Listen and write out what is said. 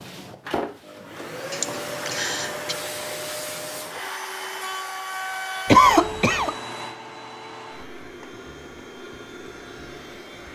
(no speech)